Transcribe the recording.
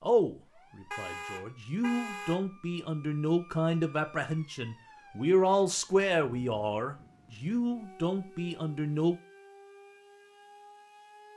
"Oh," replied George, "you don't be under no kind of apprehension. We're all square, we are. You don't be under no..."